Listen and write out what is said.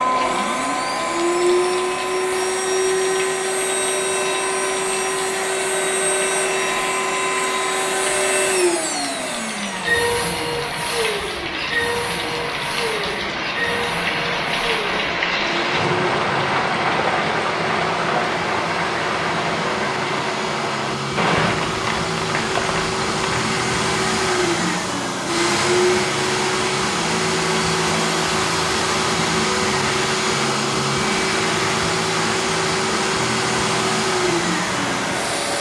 (no speech)